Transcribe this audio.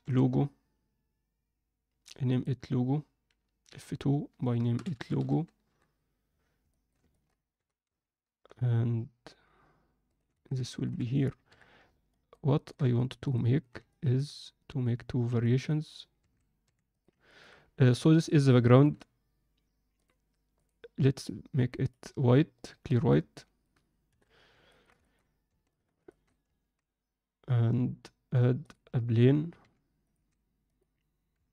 logo name it logo F2 by name it logo and this will be here. What I want to make is to make two variations. So this is the background. Let's make it white, clear white, and add a plane